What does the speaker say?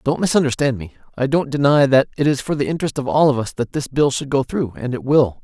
Don't misunderstand me. I don't deny that it is for the interest of all of us that this bill should go through, and it will.